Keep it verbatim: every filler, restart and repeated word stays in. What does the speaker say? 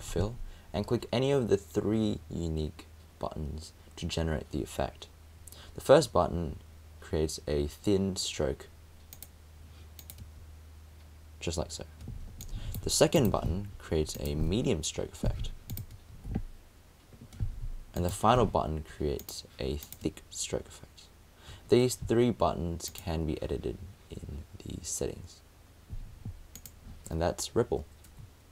fill and click any of the three unique buttons to generate the effect. The first button creates a thin stroke, just like so. The second button creates a medium stroke effect. And the final button creates a thick stroke effect. These three buttons can be edited in the settings. And that's Ripple.